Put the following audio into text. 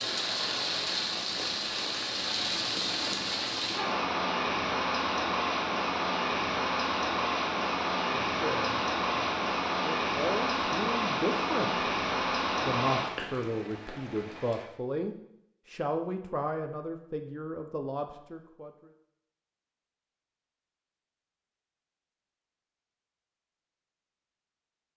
Different. The mock turtle repeated thoughtfully. Shall we try another figure of the lobster quadrant?